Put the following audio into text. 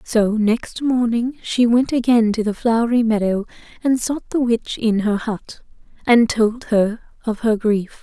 So next morning she went again to the flowery meadow and sought the witch in her hut, and told her of her grief.